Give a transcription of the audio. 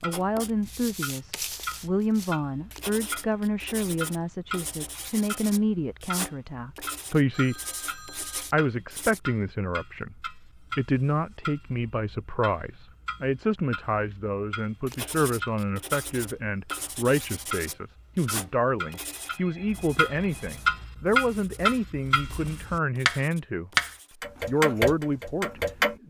a wild enthusiast, William Vaughan urged Governor Shirley of Massachusetts to make an immediate counterattack. So you see, I was expecting this interruption. It did not take me by surprise. I had systematized those and put the service on an effective and righteous basis. He was a darling. He was equal to anything. There wasn't anything he couldn't turn his hand to. Your lordly port.